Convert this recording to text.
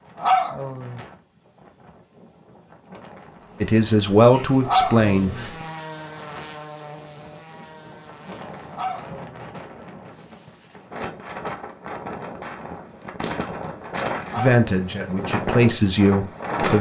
It is as well to explain advantage at which it places you.